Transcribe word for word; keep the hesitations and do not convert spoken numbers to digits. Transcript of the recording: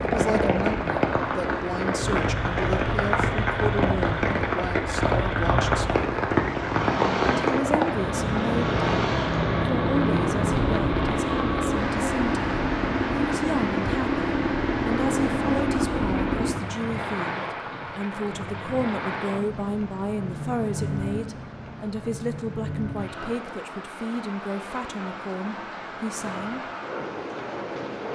It was like a nightmare, that blind search under the pale three-quarter moon in the black, star-blotched sky. And he was envious of nobody, for always as he worked his heart seemed to sing to him. He was young and happy, and as he followed his paw across the dewy field, and thought of the corn that would grow by and by in the furrows it made, and of his little black and white pig that would feed and grow fat on the corn, he sang,